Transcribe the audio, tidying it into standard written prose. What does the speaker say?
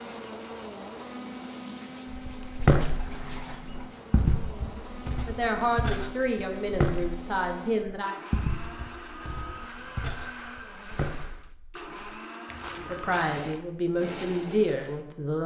But there are hardly 3 young men in the room besides him that I propriety would be most endearing to the